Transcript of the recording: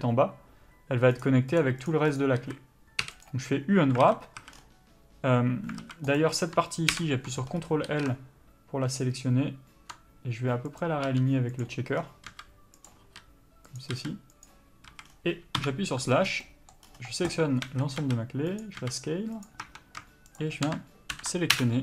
en bas, elle va être connectée avec tout le reste de la clé. Donc je fais U-Unwrap. D'ailleurs, cette partie ici, j'appuie sur CTRL-L pour la sélectionner. Et je vais à peu près la réaligner avec le checker. Comme ceci. Et j'appuie sur slash. Je sélectionne l'ensemble de ma clé. Je la scale. Et je viens sélectionner